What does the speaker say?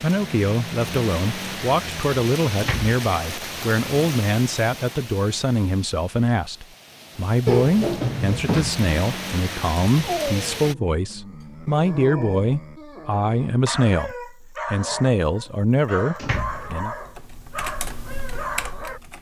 Pinocchio, left alone, walked toward a little hut nearby, where an old man sat at the door sunning himself and asked, "My boy?" answered the snail in a calm, peaceful voice. "My dear boy, I am a snail, and snails are never